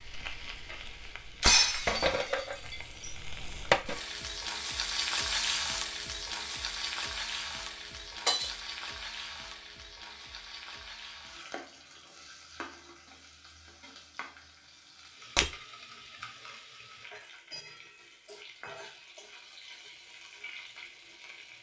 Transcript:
(no speech)